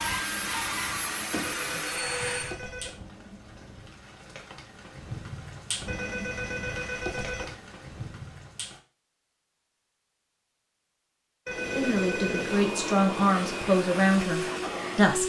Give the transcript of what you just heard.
Eagerly did the great strong arms close around her. Dusk